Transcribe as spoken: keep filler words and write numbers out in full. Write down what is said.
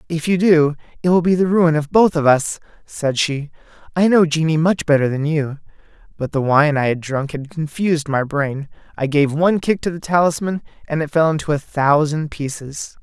"If you do, it will be the ruin of both of us," said she. "I know Jeannie much better than you." But the wine I had drunk had confused my brain. I gave one kick to the talisman, and it fell into a thousand pieces.